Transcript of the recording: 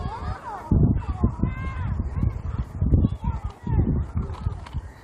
(no speech)